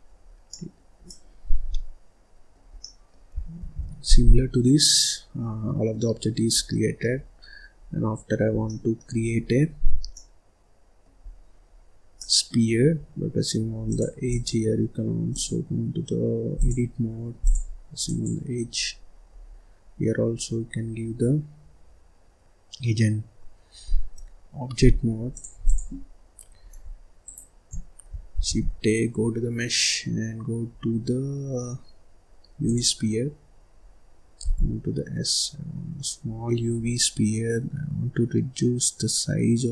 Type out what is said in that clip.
Similar to this, all of the object is created, and after I want to create a sphere by pressing on the edge here. You can also go into the edit mode, pressing on the edge. Here also you can give the edge and object mode. Shift A, go to the mesh and go to the UV sphere. Go to the S, small UV sphere. I want to reduce the size of